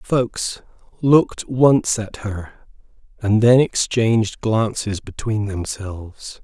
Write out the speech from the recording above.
Folks looked once at her, and then exchanged glances between themselves.